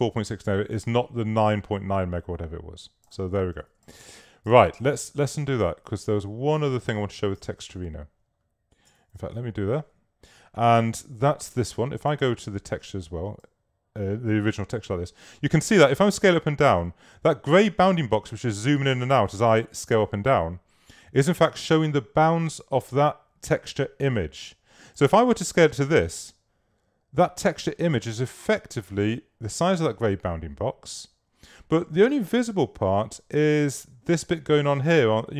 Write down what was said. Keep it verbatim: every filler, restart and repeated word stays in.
four point six is not the nine point nine meg or whatever it was. So there we go. Right, let's let's undo that, because there was one other thing I want to show with Texturino. In fact, let me do that. And that's this one. If I go to the texture as well, uh, the original texture like this, you can see that if I scale up and down, that grey bounding box, which is zooming in and out as I scale up and down, is in fact showing the bounds of that texture image. So if I were to scale it to this, that texture image is effectively the size of that grey bounding box, but the only visible part is this bit going on here, on,